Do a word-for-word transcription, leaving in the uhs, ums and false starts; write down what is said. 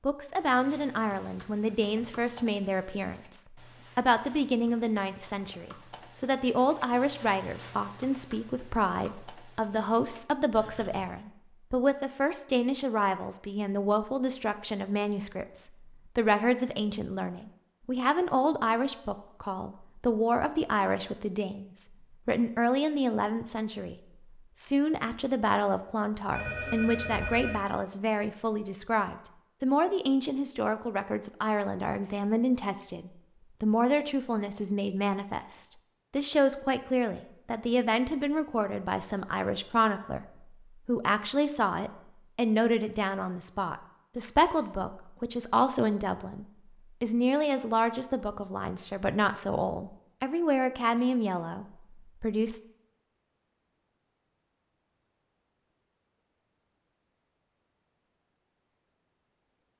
Books abounded in Ireland when the Danes first made their appearance, about the beginning of the ninth century, so that the old Irish writers often speak with pride of the hosts of the books of Erin. But with the first Danish arrivals began the woeful destruction of manuscripts, the records of ancient learning. We have an old Irish book called The War of the Irish with the Danes, written early in the eleventh century, soon after the battle of Clontarf, in which that great battle is very fully described. The more the ancient historical records of Ireland are examined and tested, the more their truthfulness is made manifest. This shows quite clearly that the event had been recorded by some Irish chronicler, who actually saw it and noted it down on the spot. The Speckled Book, which is also in Dublin, is nearly as large as the Book of Leinster, but not so old. Everywhere a cadmium yellow, produced